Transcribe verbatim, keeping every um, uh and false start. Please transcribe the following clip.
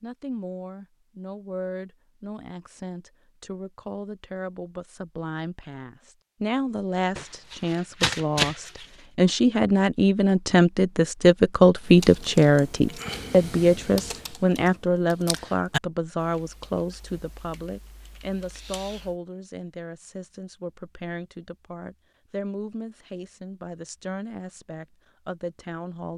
Nothing more, no word, no accent to recall the terrible but sublime past. Now the last chance was lost, and she had not even attempted this difficult feat of charity, said Beatrice, when after eleven o'clock the bazaar was closed to the public, and the stall holders and their assistants were preparing to depart, their movements hastened by the stern aspect of the town hall